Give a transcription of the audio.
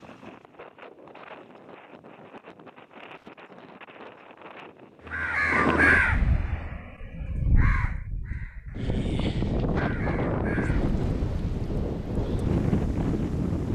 (no speech)